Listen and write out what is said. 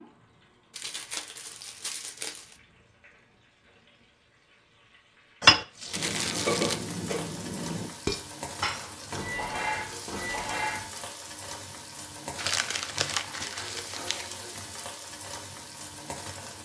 (no speech)